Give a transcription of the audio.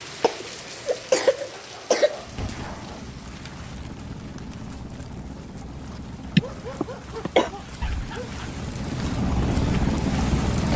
(no speech)